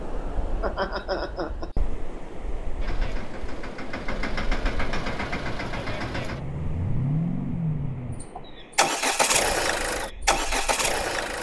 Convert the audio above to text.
(no speech)